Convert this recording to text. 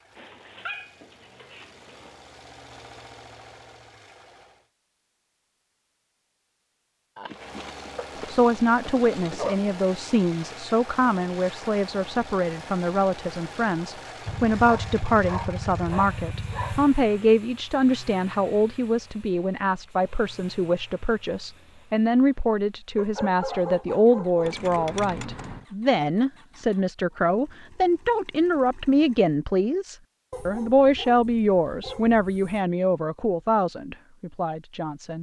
so as not to witness any of those scenes so common where slaves are separated from their relatives and friends when about departing for the southern market. Pompey gave each to understand how old he was to be when asked by persons who wished to purchase, and then reported to his master that the old boys were all right. "Then," said Mr. Crow, "then don't interrupt me again, please." "The boy shall be yours, whenever you hand me over a cool $1,000, replied Johnson.